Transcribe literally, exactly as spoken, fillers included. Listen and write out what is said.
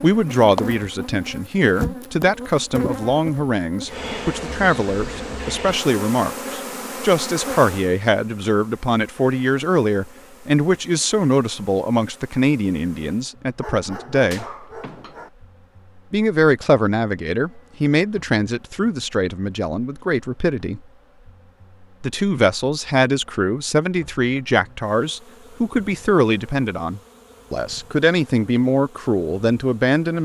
We would draw the reader's attention here to that custom of long harangues which the traveller especially remarks, just as Cartier had observed upon it forty years earlier, and which is so noticeable amongst the Canadian Indians at the present day. Being a very clever navigator, he made the transit through the Strait of Magellan with great rapidity. The two vessels had as crew seventy-three jack-tars who could be thoroughly depended on. Less could anything be more cruel than to abandon a